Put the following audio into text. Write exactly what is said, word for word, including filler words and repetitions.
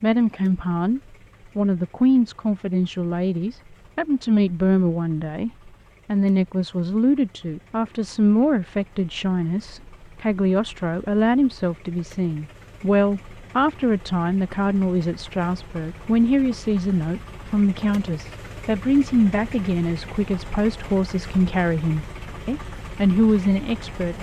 Madame Campan, one of the Queen's confidential ladies, happened to meet Burma one day, and the necklace was alluded to. After some more affected shyness, Cagliostro allowed himself to be seen. Well, after a time the Cardinal is at Strasbourg when he receives a note from the Countess that brings him back again as quick as post horses can carry him, and who is an expert